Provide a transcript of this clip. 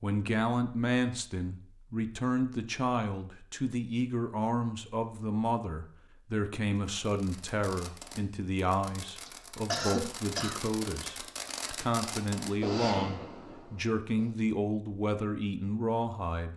When gallant Manston returned the child to the eager arms of the mother, there came a sudden terror into the eyes of both the Dakotas, confidently along, jerking the old weather-eaten rawhide.